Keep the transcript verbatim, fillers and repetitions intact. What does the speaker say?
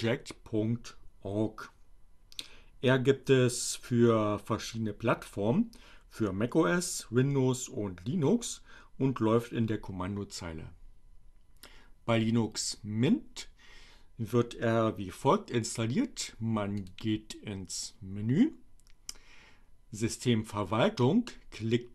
project punkt org. Er gibt es für verschiedene Plattformen, für macOS, Windows und Linux und läuft in der Kommandozeile. Bei Linux Mint wird er wie folgt installiert. Man geht ins Menü, Systemverwaltung, klickt